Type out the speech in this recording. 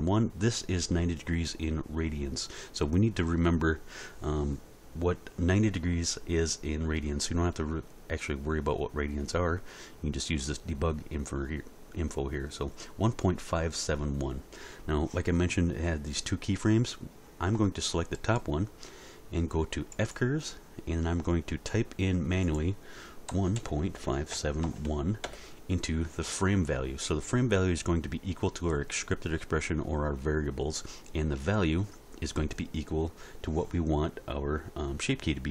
This is 90 degrees in radians. So we need to remember what 90 degrees is in radians. You don't have to actually worry about what radians are. You can just use this debug info here. So 1.571. Now, like I mentioned, it had these two keyframes. I'm going to select the top one and go to F-curves, and I'm going to type in manually 1.571 into the frame value. So the frame value is going to be equal to our scripted expression or our variables, and the value is going to be equal to what we want our shape key to be.